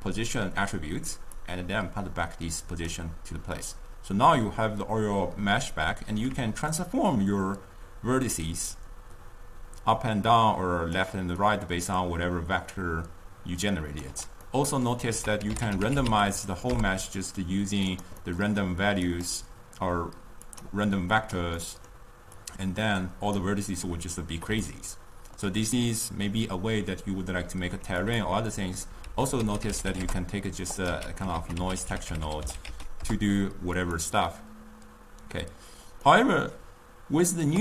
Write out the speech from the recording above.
position attributes, and then pass back this position to the place. So now you have all your mesh back, and you can transform your vertices up and down or left and right based on whatever vector you generated. Also notice that you can randomize the whole mesh just using the random values or random vectors, and then all the vertices will just be crazies. So this is maybe a way that you would like to make a terrain or other things. Also notice that you can take just a kind of noise texture node to do whatever stuff. Okay. However, with the new